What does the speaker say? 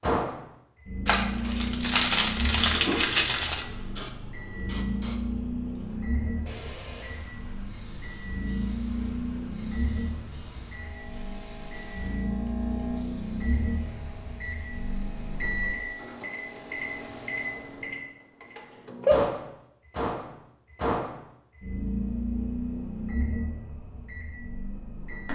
(no speech)